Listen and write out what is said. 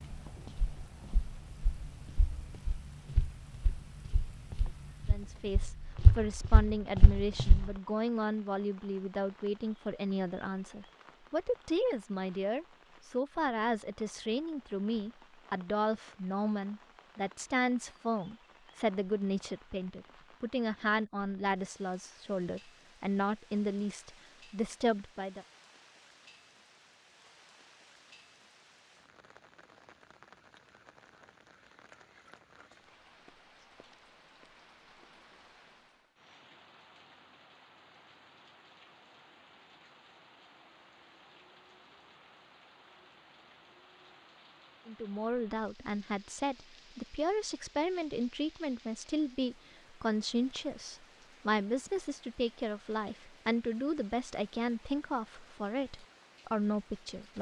Friend's face for responding admiration, but going on volubly without waiting for any other answer. What a tease, my dear! So far as it is raining through me, Adolphe Norman, that stands firm, said the good-natured painter, putting a hand on Ladislaw's shoulder, and not in the least disturbed by the into moral doubt, and had said the purest experiment in treatment may still be conscientious. My business is to take care of life, and to do the best I can think of for it, or no picture.